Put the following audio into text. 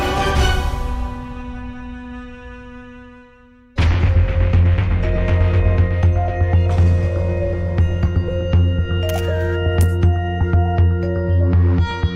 (no speech)